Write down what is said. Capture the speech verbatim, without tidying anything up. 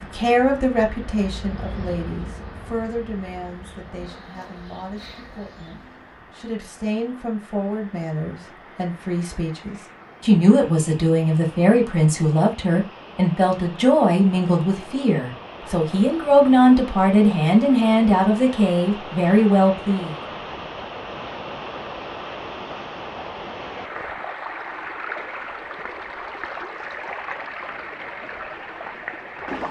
Care of the reputation of ladies further demands that they should have a modest deportment, should abstain from forward manners and free speeches. She knew it was the doing of the fairy prince who loved her, and felt a joy mingled with fear. So he and Grognon departed hand in hand out of the cave, very well pleased.